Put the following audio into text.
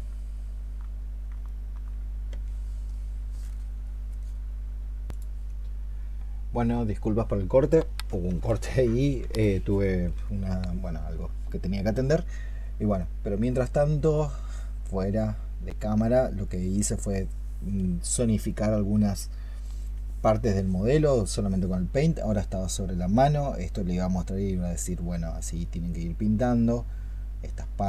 Bueno, disculpas por el corte, hubo un corte ahí, tuve algo que tenía que atender. Y bueno, pero mientras tanto, fuera de cámara, lo que hice fue zonificar algunas partes del modelo solamente con el Paint. Ahora estaba sobre la mano, esto le iba a mostrar y iba a decir, bueno, así tienen que ir pintando estas partes.